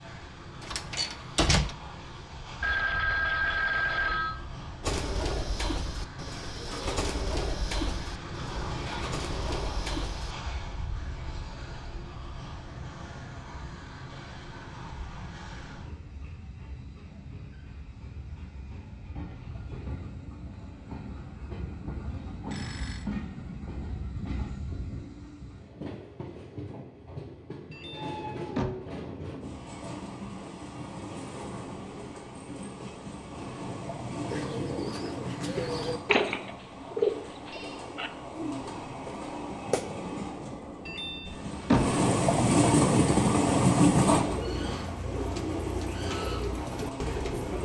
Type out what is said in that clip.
(no speech)